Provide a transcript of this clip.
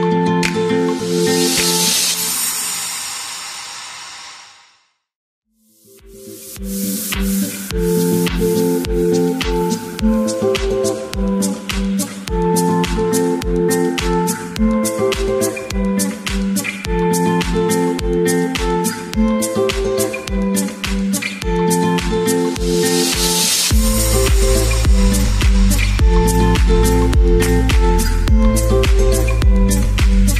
(no speech)